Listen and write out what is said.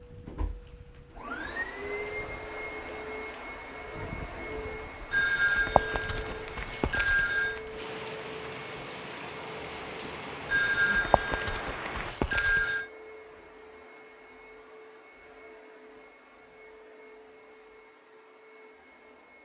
(no speech)